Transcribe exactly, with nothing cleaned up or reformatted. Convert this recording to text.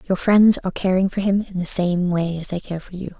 Your friends are caring for him in the same way as they care for you.